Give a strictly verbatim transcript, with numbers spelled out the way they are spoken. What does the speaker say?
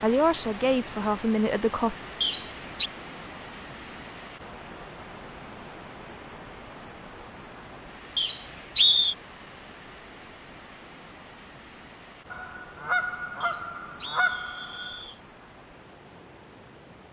Alyosha gazed for half a minute at the coffee.